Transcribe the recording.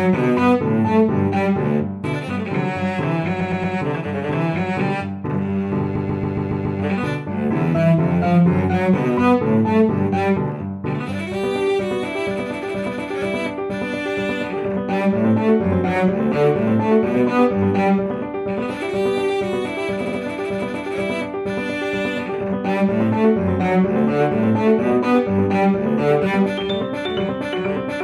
(no speech)